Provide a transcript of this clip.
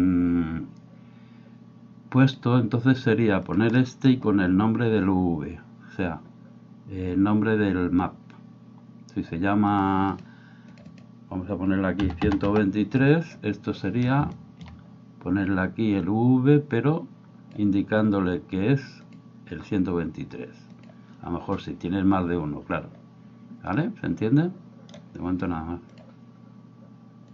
puesto, entonces sería poner este y con el nombre del UV, o sea, el nombre del map. Si se llama, vamos a ponerle aquí 123, esto sería ponerle aquí el UV, pero indicándole que es el 123. A lo mejor si tienes más de uno, claro. ¿Vale? ¿Se entiende? De momento nada más.